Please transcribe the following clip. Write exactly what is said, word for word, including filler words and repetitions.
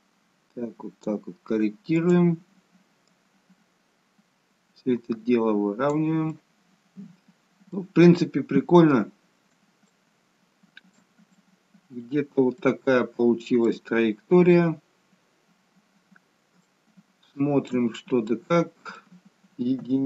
Так, вот так вот корректируем. Все это дело выравниваем. Ну, в принципе, прикольно. Где-то вот такая получилась траектория. Смотрим, что да как. Единица.